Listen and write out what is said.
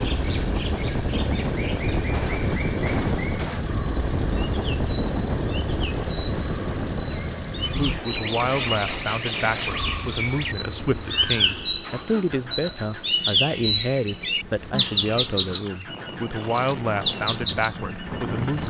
Luke, with a wild laugh, bounded backward, with a movement as swift as Kane's. I think it is better, as I inherit, that I should be out of the room. Luke, with a wild laugh, bounded backward, with a movement